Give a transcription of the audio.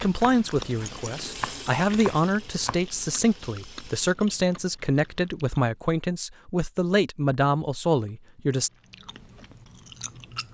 compliance with your request, I have the honor to state succinctly the circumstances connected with my acquaintance with the late Madame Ossoli, your